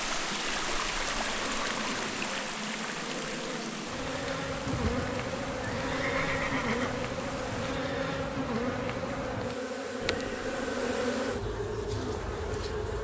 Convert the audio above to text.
(no speech)